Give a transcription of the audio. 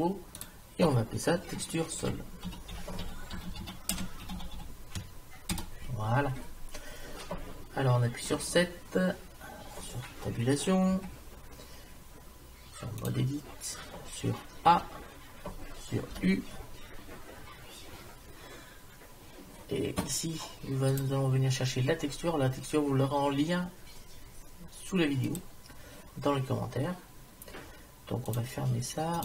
Et on va appeler ça texture sol. Voilà. Alors on appuie sur 7, sur tabulation, sur mode edit, sur A, sur U. Et ici, nous allons venir chercher la texture. La texture, vous l'aurez en lien sous la vidéo, dans les commentaires. Donc on va fermer ça.